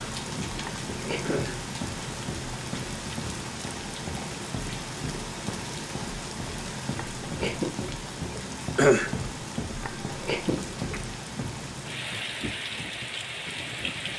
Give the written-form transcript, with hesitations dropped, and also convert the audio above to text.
(no speech)